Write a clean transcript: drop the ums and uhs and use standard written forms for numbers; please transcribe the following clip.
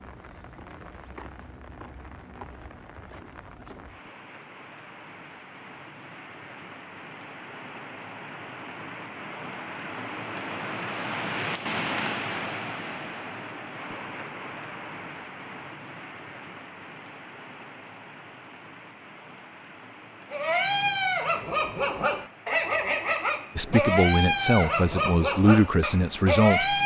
Despicable in itself as it was ludicrous in its result,